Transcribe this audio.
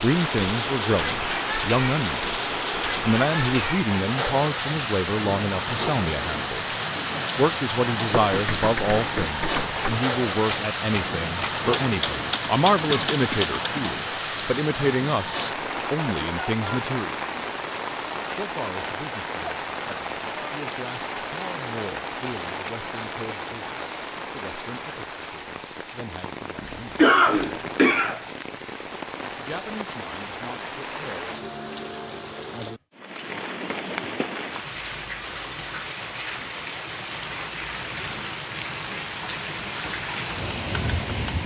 Green things were growing, young onions, and the man who was weeding them paused from his labor long enough to sell me a handful. Work is what he desires above all things, and he will work at anything for anything. A marvelous imitator, truly, but imitating us only in things material. So far as the businessman is concerned, he has grasped far more clearly the Western code of business, the Western ethics of business, than has the Japanese. The Japanese mind is not split hairs as in